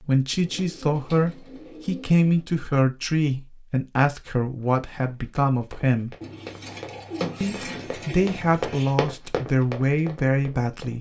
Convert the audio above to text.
When Chi-Chi saw her, he came into her tree and asked her what had become of him. They had lost their way very badly.